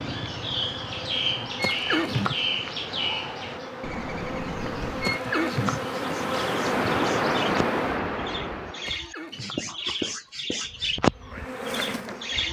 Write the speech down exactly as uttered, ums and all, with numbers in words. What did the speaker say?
(no speech)